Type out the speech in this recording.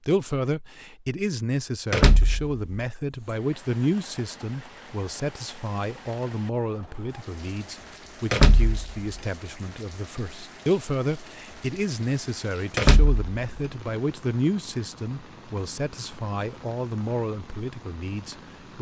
Still further, it is necessary to show the method by which the new system will satisfy all the moral and political needs which induced the establishment of the first. Still further, it is necessary to show the method by which the new system will satisfy all the moral and political needs